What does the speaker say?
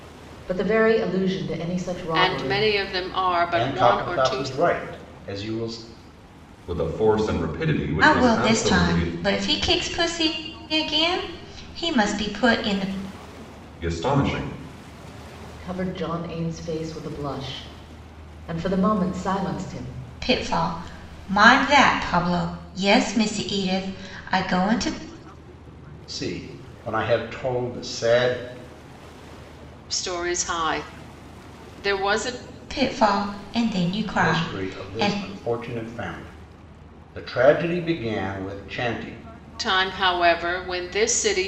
But the very allusion to any such robbery... And many of them are, but and one or two... was right, as you will... With a force and rapidity which I will this time, but if he kicks pussy again, he must be put in the... Astonishing. Covered John Ames' face with a blush, and for the moment silenced him. Pitfall. Mind that, Pablo. Yes, Missy Edith, I go into... See, when I have told the sad... Stories high. There was a... Pitfall, and then you cry. History of this unfortunate family. The tragedy began with chanting. Time, however, when this city